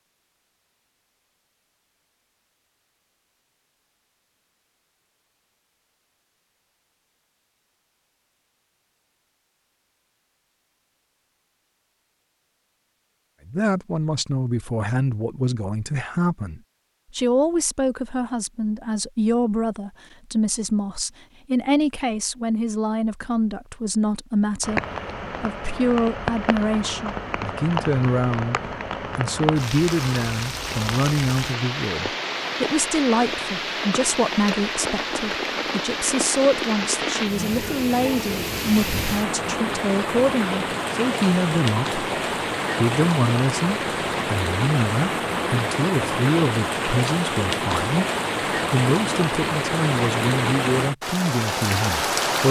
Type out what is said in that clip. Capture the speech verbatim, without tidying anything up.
That one must know beforehand what was going to happen. She always spoke of her husband as your brother to Missus Moss, in any case when his line of conduct was not a matter of pure admiration. The king turned round and saw a bearded man come running out of the wood. It was delightful, and just what Maggie expected. The gypsies saw at once that she was a little lady and were prepared to treat her accordingly. So he had them up, gave them one lesson, and then another, and two or three of the peasants were fine. The most important time was when he wore a pendant to her.